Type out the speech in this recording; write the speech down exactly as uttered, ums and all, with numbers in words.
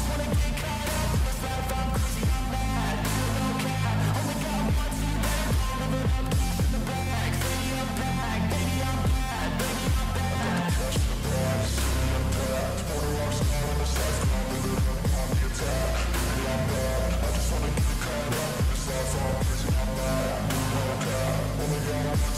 (no speech)